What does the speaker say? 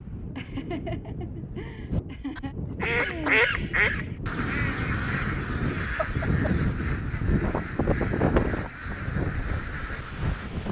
(no speech)